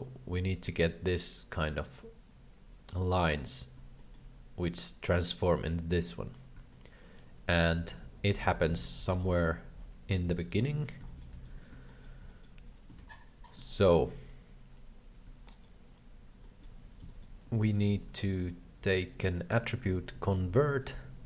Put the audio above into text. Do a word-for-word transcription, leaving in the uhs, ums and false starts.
we need to get this kind of lines which transform into this one, and it happens somewhere in the beginning. So we need to take an attribute convert